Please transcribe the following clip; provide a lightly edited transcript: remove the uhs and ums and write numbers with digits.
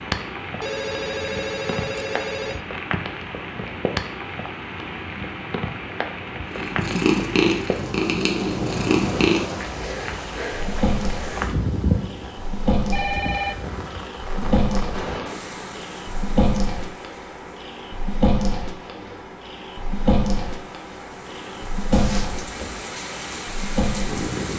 (no speech)